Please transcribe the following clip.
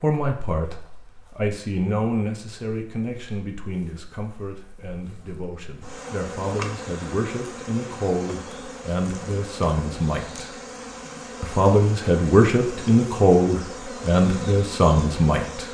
For my part, I see no necessary connection between discomfort and devotion. Their fathers had worshipped in the cold, and their sons might. Fathers had worshipped in the cold, and their sons might.